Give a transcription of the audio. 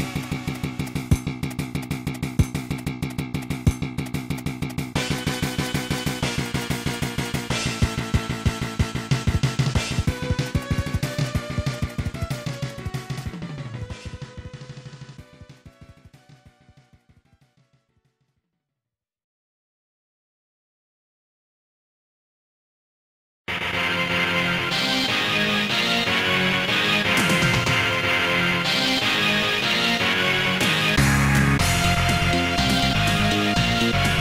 (no speech)